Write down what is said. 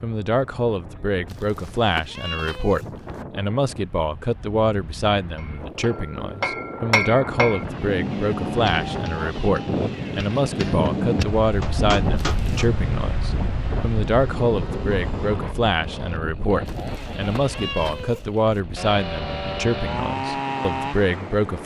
From the dark hull of the brig broke a flash and a report, and a musket ball cut the water beside them with a chirping noise. From the dark hull of the brig broke a flash and a report, and a musket ball cut the water beside them with a chirping noise. From the dark hull of the brig broke a flash and a report, and a musket ball cut the water beside them with a chirping noise. Of the brig broke a